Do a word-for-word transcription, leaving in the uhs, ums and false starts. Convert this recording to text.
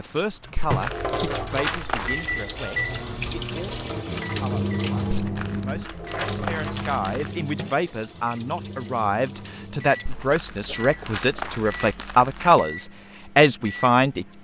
The first colour which vapours begin to reflect is the colour of light. Most transparent skies in which vapours are not arrived to that grossness requisite to reflect other colours, as we find it